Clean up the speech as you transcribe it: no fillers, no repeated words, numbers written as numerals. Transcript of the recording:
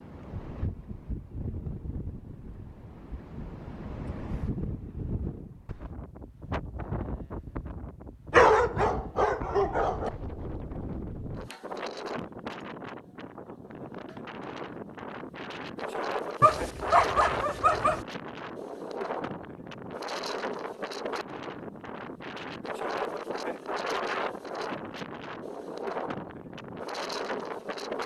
(no speech)